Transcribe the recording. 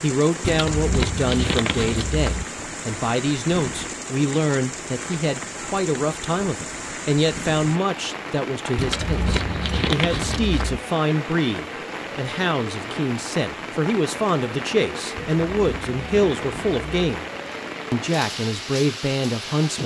He wrote down what was done from day to day, and by these notes, we learn that he had quite a rough time of it, and yet found much that was to his taste. He had steeds of fine breed, and hounds of keen scent, for he was fond of the chase, and the woods and hills were full of game. And Jack and his brave band of huntsmen